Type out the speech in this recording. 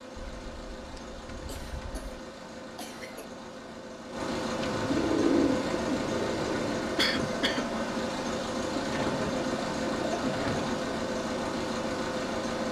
(no speech)